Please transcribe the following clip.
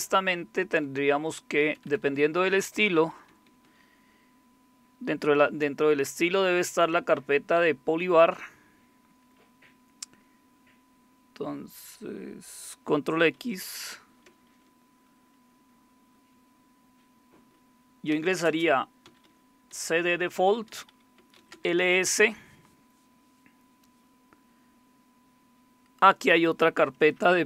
Justamente tendríamos que, dependiendo del estilo, dentro del estilo debe estar la carpeta de Polybar. Entonces, control X. Yo ingresaría cd default ls. Aquí hay otra carpeta de